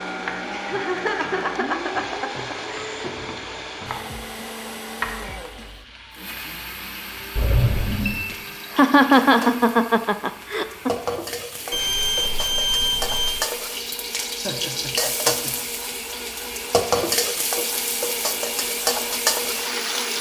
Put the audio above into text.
(no speech)